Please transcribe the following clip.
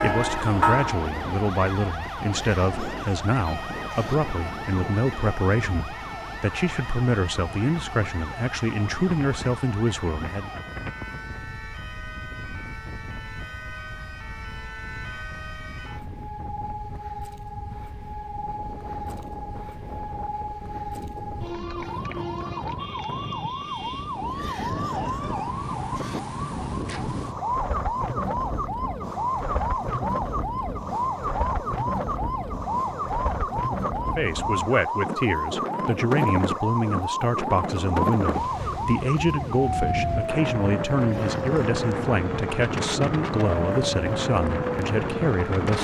It was to come gradually, little by little, instead of, as now, abruptly and with no preparation, that she should permit herself the indiscretion of actually intruding herself into his room had... face was wet with tears, the geraniums blooming in the starch boxes in the window, the aged goldfish occasionally turning his iridescent flank to catch a sudden glow of the setting sun, which had carried her thus